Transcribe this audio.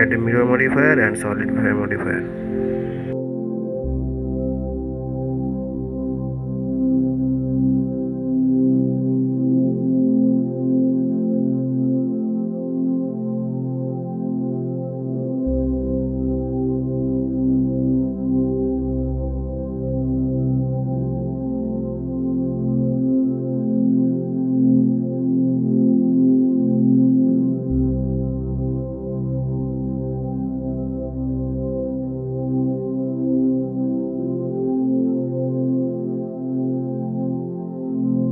Add a mirror modifier and solidify modifier.